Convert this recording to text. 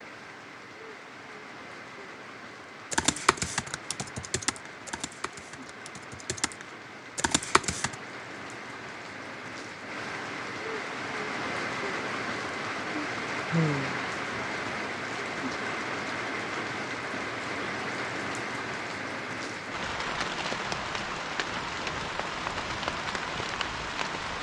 (no speech)